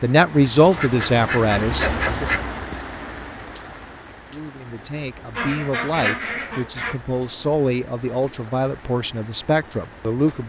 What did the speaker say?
The net result of this apparatus is that in the tank a beam of light which is composed solely of the ultraviolet portion of the spectrum. The Luca